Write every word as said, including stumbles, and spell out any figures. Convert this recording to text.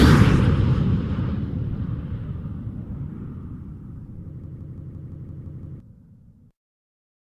(no speech)